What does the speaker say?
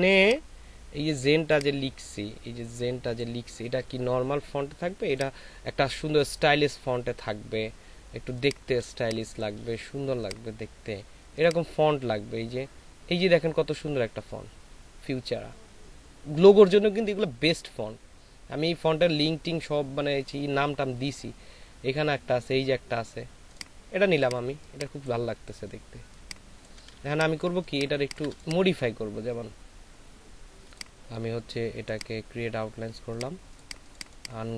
মানে এই যে জেনটা যে লিখছি এটা কি নরমাল ফন্টে থাকবে, এটা একটা সুন্দর স্টাইলিশ ফন্টে থাকবে, একটু দেখতে স্টাইলিশ লাগবে, সুন্দর লাগবে দেখতে, এরকম ফন্ট লাগবে। এই যে দেখেন কত সুন্দর একটা ফন্ট, ফিউচারা লোগোর জন্য কিন্তু এগুলো বেস্ট ফন্ট। আমি এই ফন্টের লিঙ্কটিং সব বানাইছি, নাম দিছি, এখানে একটা আছে, এই যে একটা আছে, এটা নিলাম আমি, এটা খুব ভালো লাগতেছে দেখতে। এখানে আমি করব কি, এটার একটু মডিফাই করব, যেমন আমি হচ্ছে এটাকে ক্রিয়েট আউটলাইন্স করলাম,